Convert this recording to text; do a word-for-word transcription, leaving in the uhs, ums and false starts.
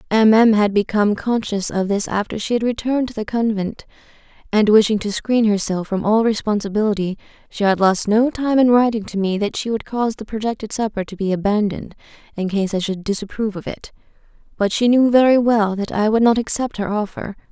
M M had become conscious of this after she had returned to the convent, and wishing to screen herself from all responsibility, she had lost no time in writing to me that she would cause the projected supper to be abandoned, in case I should disapprove of it. But she knew very well that I would not accept her offer,